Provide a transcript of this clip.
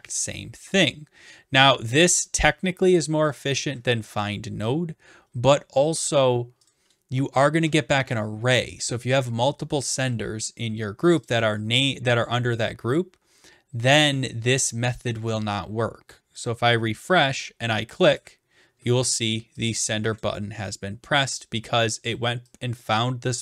same thing. Now, this technically is more efficient than find node, but also you are going to get back an array. So if you have multiple senders in your group that are under that group, then this method will not work. So if I refresh and I click, you will see the sender button has been pressed because it went and found this